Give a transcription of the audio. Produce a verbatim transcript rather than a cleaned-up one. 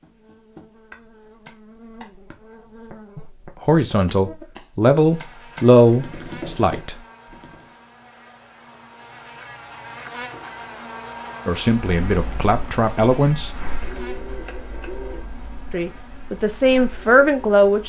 Horizontal, level, low, slide. Or simply a bit of claptrap eloquence. With the same fervent glow which